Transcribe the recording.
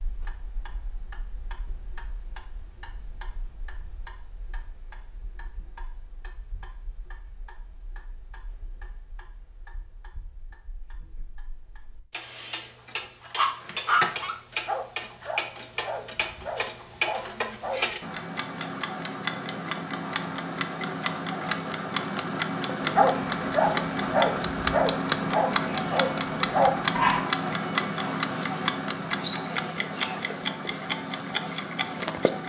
(no speech)